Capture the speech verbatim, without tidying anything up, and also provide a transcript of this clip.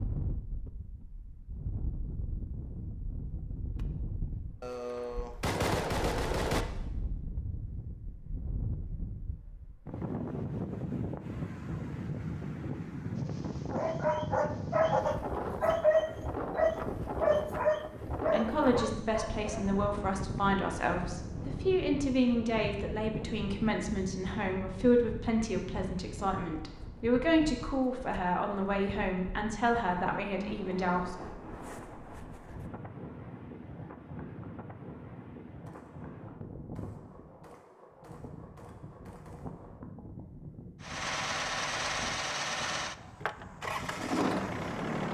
College is the best place in the world for us to find ourselves. The few intervening days that lay between commencement and home were filled with plenty of pleasant excitement. We were going to call for her on the way home and tell her that we had evened out.